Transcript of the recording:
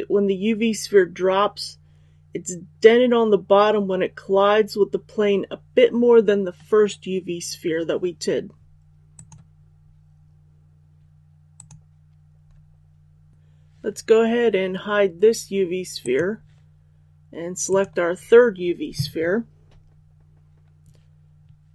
When the UV sphere drops, it's dented on the bottom when it collides with the plane a bit more than the first UV sphere that we did. Let's go ahead and hide this UV sphere and select our third UV sphere.